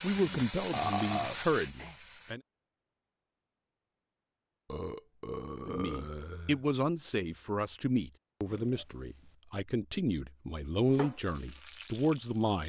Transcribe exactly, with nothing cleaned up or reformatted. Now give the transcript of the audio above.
We were compelled to leave hurriedly. And me. It was unsafe for us to meet. Over the mystery, I continued my lonely journey towards the mine.